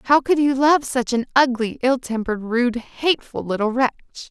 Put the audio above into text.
How could you love such an ugly, ill-tempered, rude, hateful little wretch?